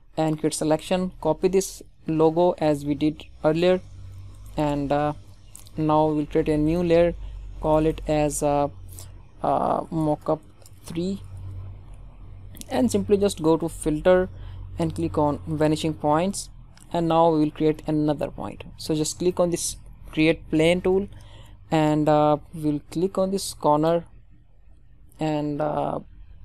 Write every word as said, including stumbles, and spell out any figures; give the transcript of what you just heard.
and create selection, copy this logo as we did earlier, and uh, now we'll create a new layer, call it as uh, uh, mockup three, and simply just go to filter and click on vanishing points, and now we will create another point. So just click on this create plane tool, and uh, we'll click on this corner, and uh,